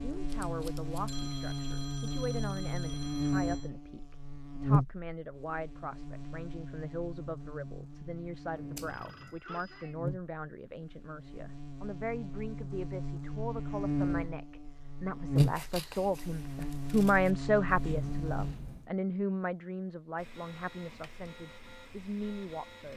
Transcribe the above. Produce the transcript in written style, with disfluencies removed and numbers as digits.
Boom Tower was a lofty structure, situated on an eminence high up in the peak. The top commanded a wide prospect ranging from the hills above the Ribble to the near side of the Brow, which marked the northern boundary of ancient Mercia. On the very brink of the abyss he tore the collar from my neck, and that was the last I saw of him, whom I am so happy as to love, and in whom my dreams of lifelong happiness are centered, is Mimi Watford.